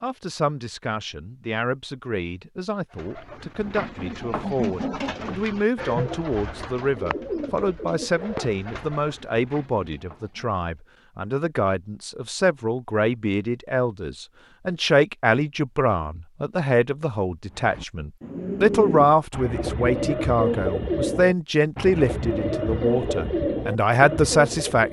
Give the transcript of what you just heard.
After some discussion, the Arabs agreed, as I thought, to conduct me to a ford, and we moved on towards the river, followed by 17 of the most able-bodied of the tribe, under the guidance of several grey-bearded elders, and Sheikh Ali Jubran at the head of the whole detachment. The little raft with its weighty cargo was then gently lifted into the water, and I had the satisfaction